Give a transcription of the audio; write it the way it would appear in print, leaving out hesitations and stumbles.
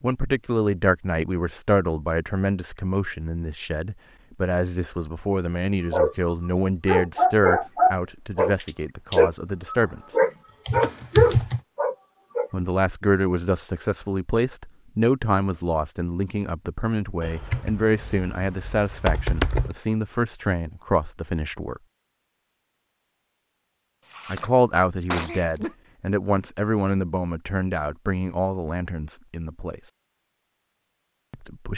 One particularly dark night we were startled by a tremendous commotion in this shed, but as this was before the man-eaters were killed, no one dared stir out to investigate the cause of the disturbance. When the last girder was thus successfully placed, no time was lost in linking up the permanent way, and very soon I had the satisfaction of seeing the first train cross the finished work. I called out that he was dead, and at once everyone in the boma turned out, bringing all the lanterns in the place.